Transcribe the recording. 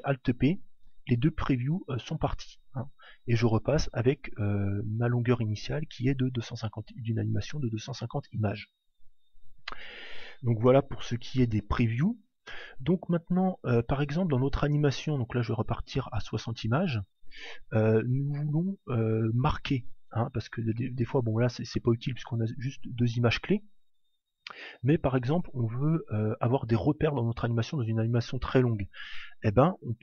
Alt-P, les deux previews sont partis. Hein, et je repasse avec ma longueur initiale qui est de 250, d'une animation de 250 images. Donc voilà pour ce qui est des previews. Donc maintenant, par exemple, dans notre animation, donc là je vais repartir à 60 images, nous voulons marquer, hein, parce que des fois, bon là c'est pas utile puisqu'on a juste 2 images clés, mais par exemple on veut avoir des repères dans notre animation, dans une animation très longue. Eh ben, on